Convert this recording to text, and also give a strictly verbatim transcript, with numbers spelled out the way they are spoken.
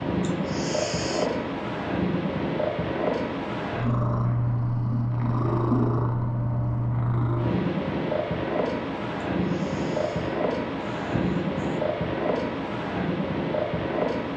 (no speech)